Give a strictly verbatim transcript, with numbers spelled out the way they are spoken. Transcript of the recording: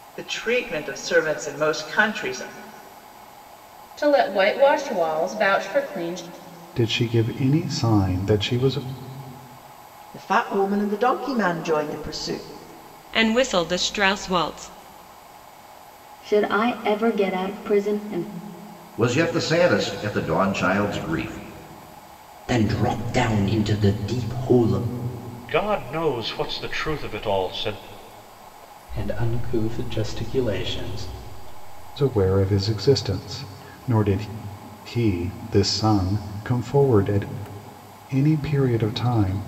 The treatment of servants in most countries. To let whitewashed walls vouch for clean. Did she give any sign that she was a... The fat woman and the donkey man joined the pursuit. And whistled the Strauss waltz. Should I ever get out of prison and... Was yet the saddest at the dawn child's grief. Then dropped down into the deep hole of... God knows what's the truth of it all, said... And uncouth gesticulations. Was aware of his existence, nor did he, this son, come forward at any period of time